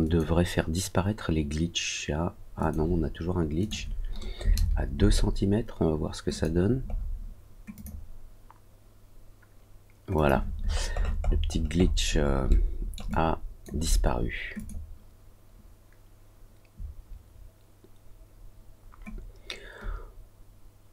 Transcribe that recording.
On devrait faire disparaître les glitches à... Ah non, on a toujours un glitch à 2 cm. On va voir ce que ça donne. Voilà. Le petit glitch a disparu.